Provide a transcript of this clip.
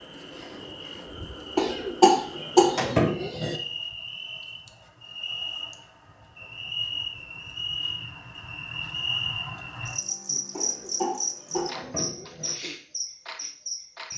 (no speech)